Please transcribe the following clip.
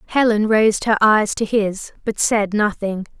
Helen raised her eyes to his, but said nothing.